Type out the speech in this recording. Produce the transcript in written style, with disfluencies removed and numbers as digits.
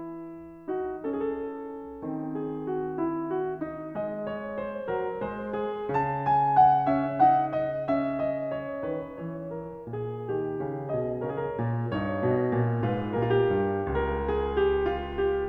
(no speech)